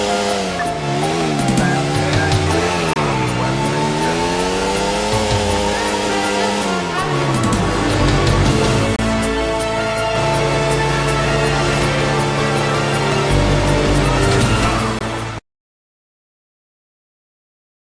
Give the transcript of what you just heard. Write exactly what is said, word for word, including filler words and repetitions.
(no speech)